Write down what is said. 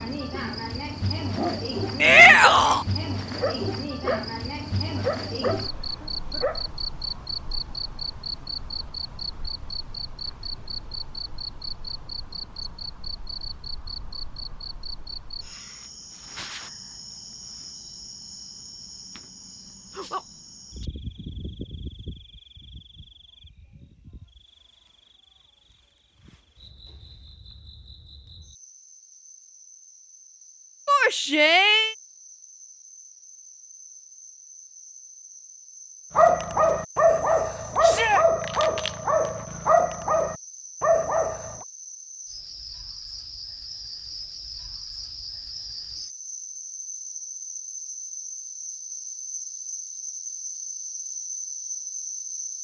Shane!